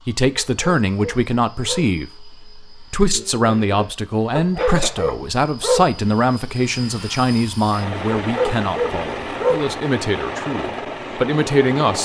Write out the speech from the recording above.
He takes the turning which we cannot perceive, twists around the obstacle, and presto, is out of sight in the ramifications of the Chinese mind where we cannot follow. Well, it's imitator, truly. But imitating us